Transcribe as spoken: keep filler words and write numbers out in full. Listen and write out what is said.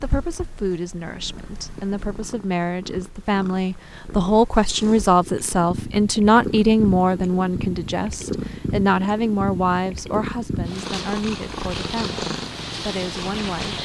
The purpose of food is nourishment, and the purpose of marriage is the family. The whole question resolves itself into not eating more than one can digest, and not having more wives or husbands than are needed for the family. That is, one wife